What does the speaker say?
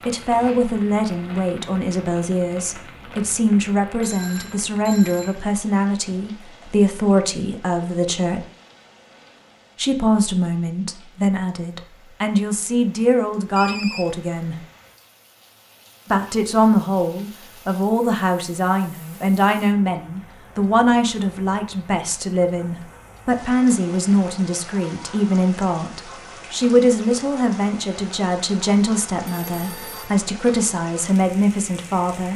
It fell with a leaden weight on Isabel's ears. It seemed to represent the surrender of a personality, the authority of the church. She paused a moment, then added, "And you'll see dear old Garden Court again. But it's on the whole, of all the houses I know, and I know many, the one I should have liked best to live in." But Pansy was not indiscreet, even in thought. She would as little have ventured to judge her gentle stepmother as to criticize her magnificent father.